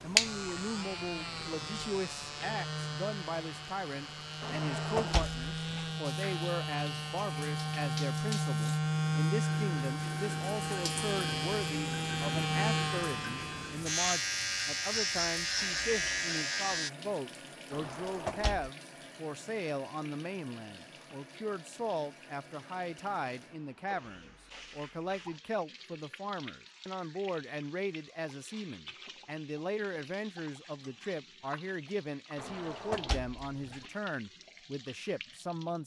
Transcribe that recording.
Among the innumerable flagitious acts done by this tyrant and his co-partners, for they were as barbarous as their principal, in this kingdom this also occurred worthy of an asperity in the march. At other times he fished in his father's boat, or drove calves for sale on the mainland, or cured salt after high tide in the caverns, or collected kelp for the farmers, and on board and raided as a seaman. And the later adventures of the trip are here given as he reported them on his return with the ship some months